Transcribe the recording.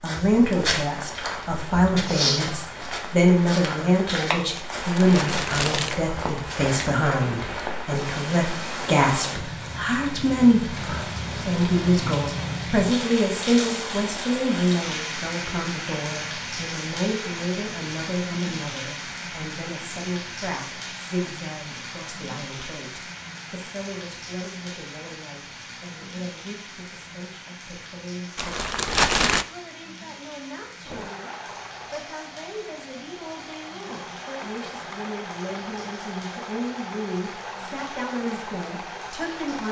a lantern cast of Phyla bayonets, then another lantern which illumined Apollo's deathly face behind, and Colette gasped, "Hartman!" and he was gone. Presently a single questioning blow fell upon the door, and a moment later another and another, and then a sudden crack zigzagged across the iron plate. The cellar was flooded with the yellow light, and the air reeked with the stench of petroleum coke. "Well, it ain't got no mouth, Shirley, but Halvane does it eat all day long." Her anxious woman led her into his own room, sat down on his bed, took him on